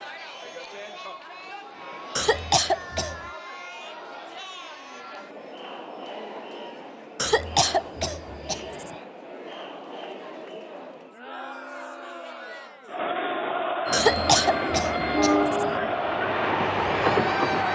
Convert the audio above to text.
(no speech)